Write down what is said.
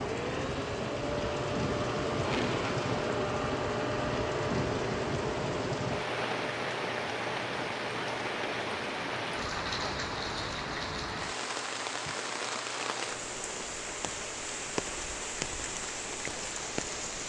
(no speech)